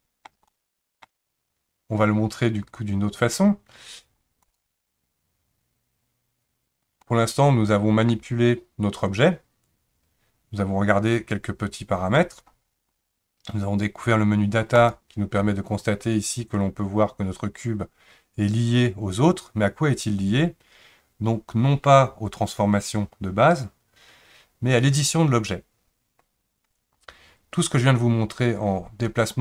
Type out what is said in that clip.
On va le montrer du coup d'une autre façon. Pour l'instant, nous avons manipulé notre objet. Nous avons regardé quelques petits paramètres. Nous avons découvert le menu Data qui nous permet de constater ici que l'on peut voir que notre cube est lié aux autres. Mais à quoi est-il lié? Donc non pas aux transformations de base, mais à l'édition de l'objet. Tout ce que je viens de vous montrer en déplacement